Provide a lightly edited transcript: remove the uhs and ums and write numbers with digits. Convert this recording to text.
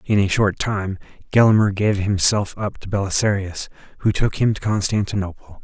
In a short time, Gelimer gave himself up to Belisarius, who took him to Constantinople.